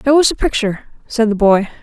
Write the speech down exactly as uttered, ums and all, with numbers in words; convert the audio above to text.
"It was a picture," said the boy.